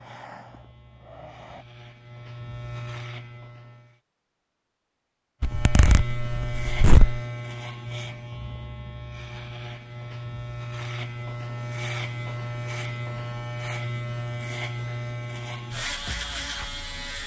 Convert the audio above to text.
(no speech)